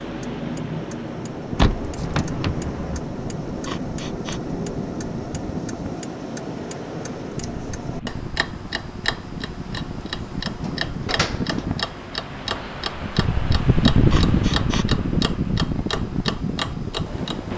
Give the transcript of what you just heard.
(no speech)